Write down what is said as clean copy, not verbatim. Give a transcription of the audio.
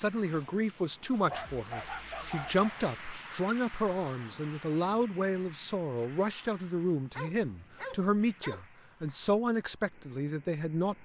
Suddenly her grief was too much for her. She jumped up, flung up her arms, and with a loud wail of sorrow rushed out of the room to him, to her Mitya, and so unexpectedly that they had not